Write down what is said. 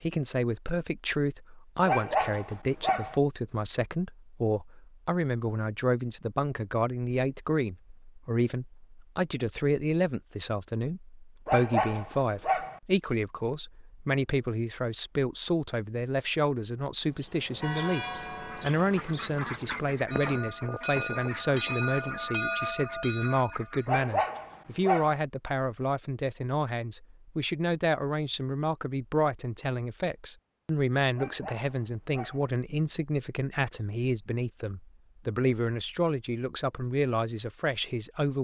he can say with perfect truth, "I once carried the ditch at the 4th with my second," or "I remember when I drove into the bunker guarding the 8th green," or even "I did a 3 at the 11th this afternoon," bogey being 5. Equally, of course, many people who throw spilt salt over their left shoulders are not superstitious in the least, and are only concerned to display that readiness in the face of any social emergency which is said to be the mark of good manners. If you or I had the power of life and death in our hands, we should no doubt arrange some remarkably bright and telling effects. The ordinary man looks at the heavens and thinks what an insignificant atom he is beneath them. The believer in astrology looks up and realises afresh his overwhelming